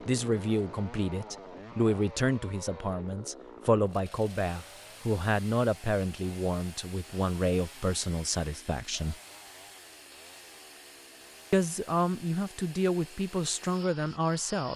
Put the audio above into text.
This review completed, Louis returned to his apartment, followed by Colbert, who had not apparently warmed with one ray of personal satisfaction. Because you have to deal with people stronger than ourselves.